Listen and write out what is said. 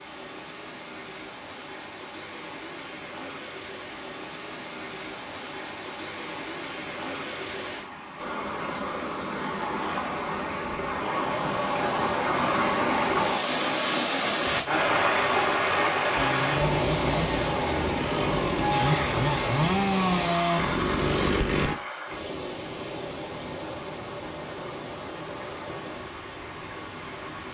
(no speech)